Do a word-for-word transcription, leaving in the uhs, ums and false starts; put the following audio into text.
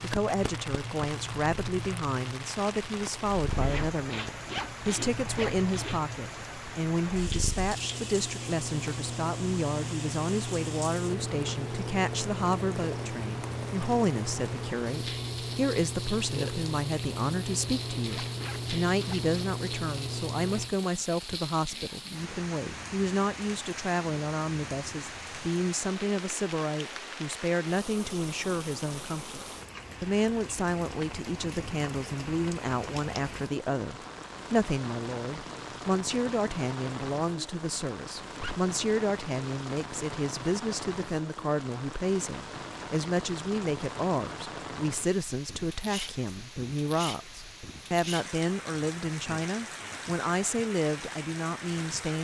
The coadjutor glanced rapidly behind and saw that he was followed by another man. His tickets were in his pocket, and when he dispatched the district messenger to Scotland Yard, he was on his way to Waterloo Station to catch the Havre boat train. "Your Holiness," said the curate, "here is the person of whom I had the honor to speak to you. Tonight he does not return, so I must go myself to the hospital. You can wait." He was not used to traveling on omnibuses, being something of a sybarite who spared nothing to ensure his own comfort. The man went silently to each of the candles and blew them out one after the other. "Nothing, my lord. Monsieur d'Artagnan belongs to the service. Monsieur d'Artagnan makes it his business to defend the cardinal who pays him, as much as we make it ours, we citizens, to attack him whom he robs. Have not been or lived in China? When I say lived, I do not mean staying